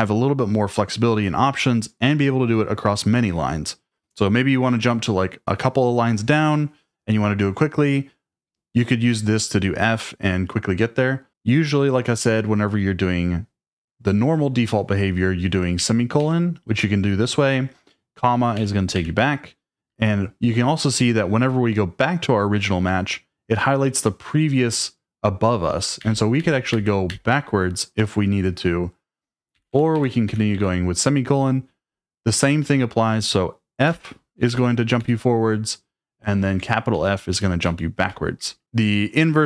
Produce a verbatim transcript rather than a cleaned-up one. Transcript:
have a little bit more flexibility and options and be able to do it across many lines. So maybe you want to jump to like a couple of lines down and you want to do it quickly. You could use this to do F and quickly get there. Usually, like I said, whenever you're doing the normal default behavior, you're doing semicolon, which you can do this way. Comma is going to take you back. And you can also see that whenever we go back to our original match, it highlights the previous above us. And so we could actually go backwards if we needed to, or we can continue going with semicolon. The same thing applies. So F is going to jump you forwards, and then capital F is going to jump you backwards. The inverse